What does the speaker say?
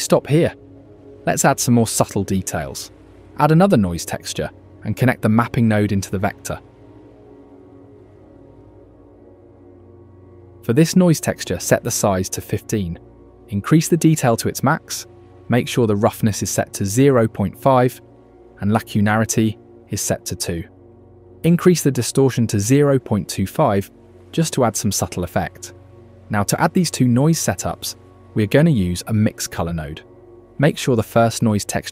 Stop here. Let's add some more subtle details. Add another noise texture and connect the mapping node into the vector. For this noise texture, set the size to 15. Increase the detail to its max, make sure the roughness is set to 0.5 and lacunarity is set to 2. Increase the distortion to 0.25 just to add some subtle effect. Now to add these two noise setups, we're going to use a mix color node. Make sure the first noise texture